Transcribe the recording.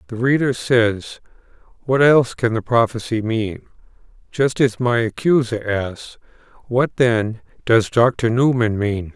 The reader says, "What else can the prophecy mean?" Just as my accuser asks, "What then does Dr. Newman mean?"